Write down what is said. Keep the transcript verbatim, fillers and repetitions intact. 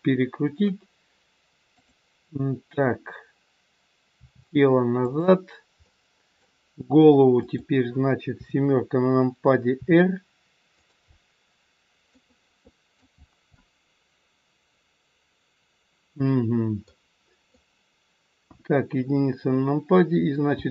перекрутить. Так, тело назад. Голову теперь, значит, семерка на нампаде R. Угу. Так, единица на нампаде, и значит